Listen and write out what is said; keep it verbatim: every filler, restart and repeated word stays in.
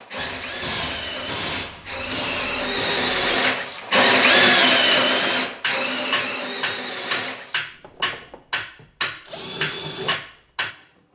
(no speech)